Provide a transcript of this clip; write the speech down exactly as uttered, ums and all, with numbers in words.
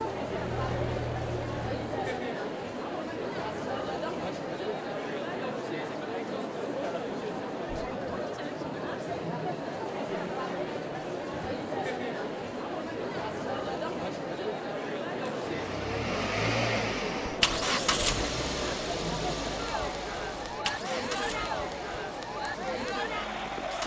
(no speech)